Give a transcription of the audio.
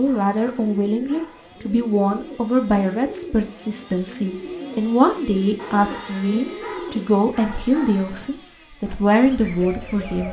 rather unwillingly to be won over by Red's persistency, and one day asked me to go and kill the oxen that were in the wood for him.